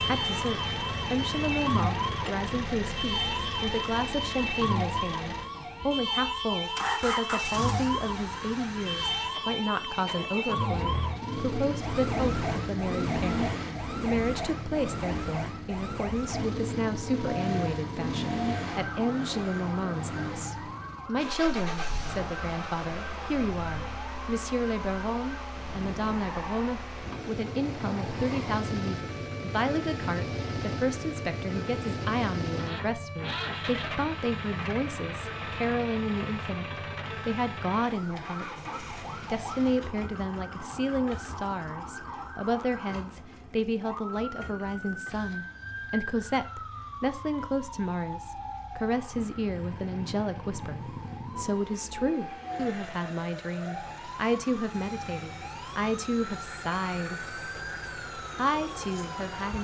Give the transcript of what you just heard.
At dessert, M. le Normand, rising to his feet, with a glass of champagne in his hand, only half full, so that the palsy of his 80 years might not cause an overflow, proposed the oath of the married pair. The marriage took place, therefore, in accordance with this now superannuated fashion, at M. le Normand's house. "My children," said the grandfather, "here you are, Monsieur le Baron and Madame la Baronne, with an income of 30,000 livres. By Lecoq, the first inspector who gets his eye on me and arrests me, they thought they heard voices, caroling in the infinite. They had God in their hearts. Destiny appeared to them like a ceiling of stars. Above their heads, they beheld the light of a rising sun, and Cosette, nestling close to Marius, caressed his ear with an angelic whisper. So it is true. I too have had my dream. I too have meditated. I too have sighed. I too have had